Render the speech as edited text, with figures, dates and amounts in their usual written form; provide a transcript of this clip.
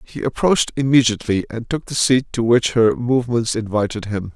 He approached immediately and took the seat to which her movements invited him.